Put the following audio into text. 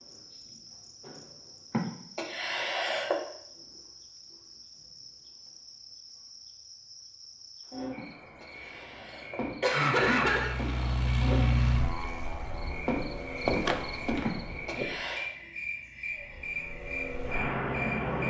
(no speech)